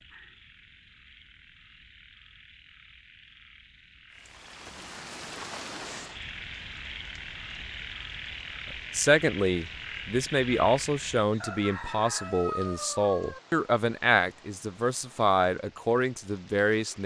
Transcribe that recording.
Secondly, this may be also shown to be impossible in the soul. The nature of an act is diversified according to the various